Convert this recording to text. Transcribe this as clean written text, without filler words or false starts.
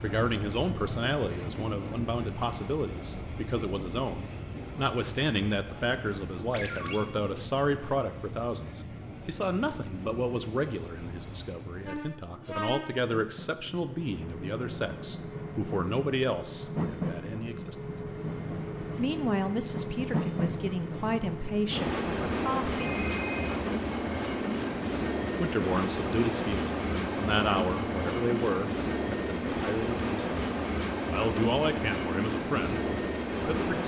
regarding his own personality as one of unbounded possibilities, because it was his own, notwithstanding that the factors of his life had worked out a sorry product for thousands. He saw nothing but what was regular in his discovery at Hintock of an altogether exceptional being of the other sex, who for nobody else had had any existence. Meanwhile, Mrs. Peterkin was getting quite impatient of her coffee. Winterbourne subdued his feelings, and from that hour, whatever they were, kept them entirely to himself. "I'll do all I can for him as a friend, but as a